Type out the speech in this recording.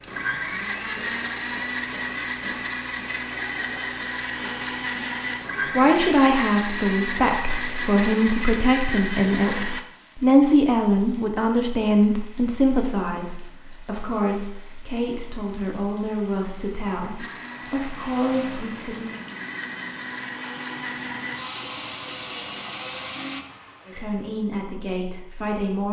Why should I have the respect for him to protect him in it? Nancy Ellen would understand and sympathize. Of course, Kate told her all there was to tell. Of course we couldn't, turn in at the gate Friday morning.